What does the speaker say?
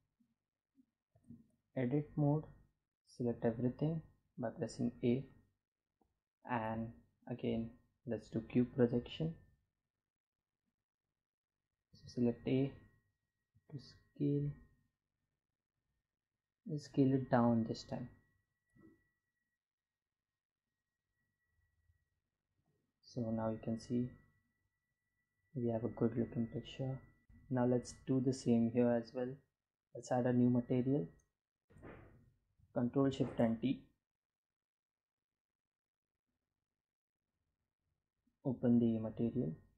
edit mode, select everything by pressing A, and again let's do cube projection. So select A to scale, let's scale it down this time. So now you can see we have a good looking texture. Now let's do the same here as well. Let's add a new material. Ctrl Shift and T. Open the material